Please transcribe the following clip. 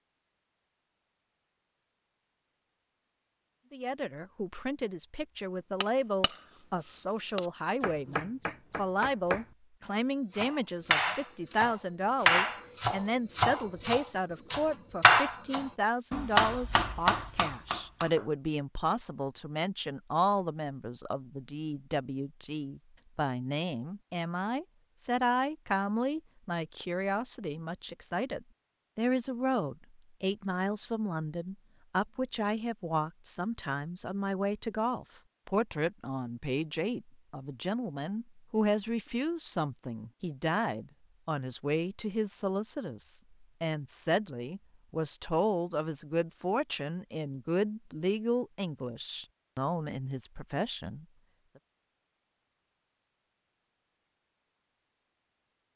The editor, who printed his picture with the label, "A Social Highwayman," for libel, claiming damages of $50,000, and then settled the case out of court for $15,000 off cash. But it would be impossible to mention all the members of the DWT by name. "Am I?" said I, calmly, my curiosity much excited. "There is a road, 8 miles from London, up which I have walked sometimes on my way to golf. Portrait on page 8 of a gentleman who has refused something. He died on his way to his solicitor's, and Sedley was told of his good fortune in good legal English, known in his profession